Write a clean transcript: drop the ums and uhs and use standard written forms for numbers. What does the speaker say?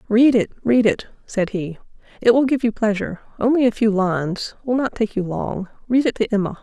read it, said he. It will give you pleasure. Only a few lines. Will not take you long. Read it to Emma.